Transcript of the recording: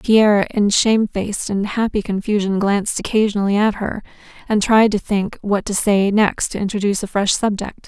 Pierre, in shamefaced and happy confusion, glanced occasionally at her and tried to think what to say next to introduce a fresh subject.